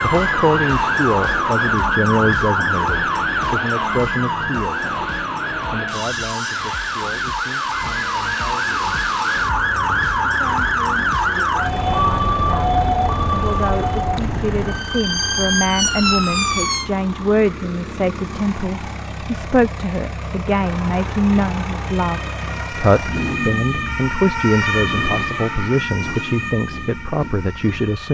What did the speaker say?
The whole Freudian school, as it is generally designated, is an expression of theism. In the broad lines of this school, we seem to find vitality and and although it was considered a sin for a man and woman to exchange words in this sacred temple, he spoke to her, again making known his love. Cut, bend, and twist you into those impossible positions which he thinks it proper that you should assume.